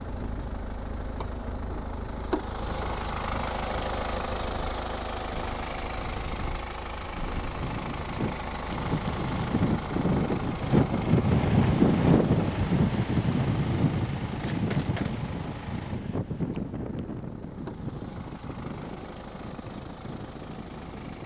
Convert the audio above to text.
(no speech)